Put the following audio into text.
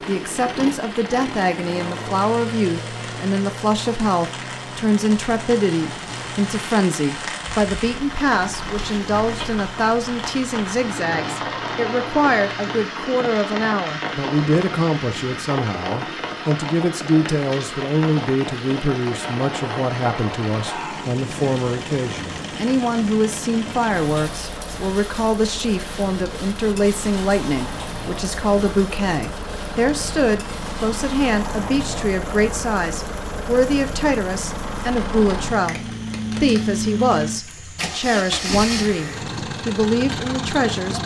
The acceptance of the death agony in the flower of youth and in the flush of health turns intrepidity into frenzy. By the beaten path, which indulged in 1,000 teasing zigzags, it required a good quarter of an hour. But we did accomplish it somehow, and to give its details would only be to reproduce much of what happened to us on the former occasion. Anyone who has seen fireworks will recall the sheaf formed of interlacing lightning, which is called a bouquet. There stood, close at hand, a beech tree of great size, worthy of Tityrus and of Boulatruelle. Thief as he was, cherished one dream. He believed in the treasures